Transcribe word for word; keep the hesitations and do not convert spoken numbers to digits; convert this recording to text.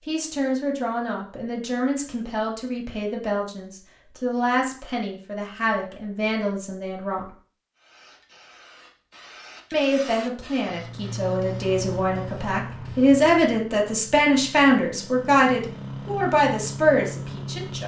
Peace terms were drawn up, and the Germans compelled to repay the Belgians to the last penny for the havoc and vandalism they had wrought. It may have been the plan at Quito in the days of Huayna Capac. It is evident that the Spanish founders were guided more by the spurs of Pichincha